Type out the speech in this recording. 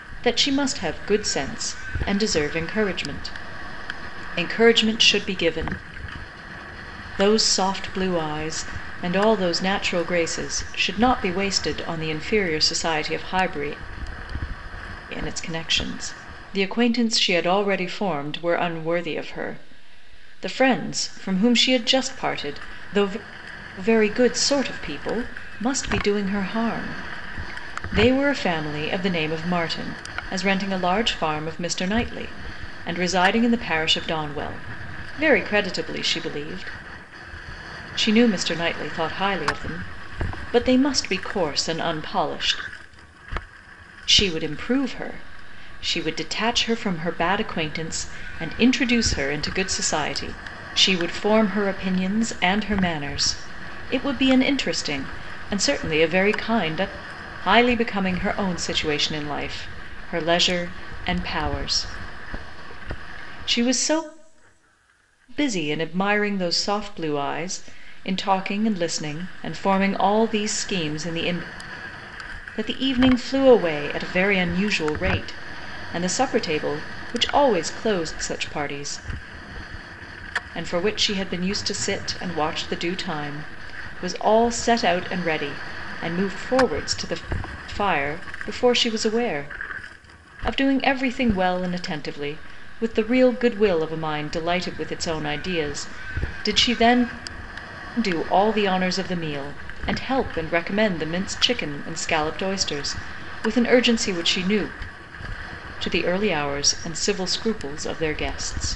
that she must have good sense, and deserve encouragement. Encouragement should be given. Those soft blue eyes, and all those natural graces, should not be wasted on the inferior society of Highbury and its connections. The acquaintance she had already formed were unworthy of her. The friends from whom she had just parted, though very good sort of people, must be doing her harm. They were a family of the name of Martin, as renting a large farm of Mr. Knightley, and residing in the parish of Donwell, very creditably, she believed. She knew Mr. Knightley thought highly of them, but they must be coarse and unpolished. She would improve her. She would detach her from her bad acquaintance, and introduce her into good society. She would form her opinions and her manners. It would be an interesting, and certainly a very kind, highly becoming her own situation in life, her leisure and powers. She was so busy in admiring those soft blue eyes, in talking and listening, and forming all these schemes in that the evening flew away at a very unusual rate, and the supper table, which always closed such parties, and for which she had been used to sit and watch the due time, was all set out and ready, and moved forwards to the fire before she was aware of doing everything well and attentively, with the real good-will of a mind delighted with its own ideas. Did she then do all the honours of the meal, and help and recommend the minced chicken and scalloped oysters, with an urgency which she knew to the early hours and civil scruples of their guests.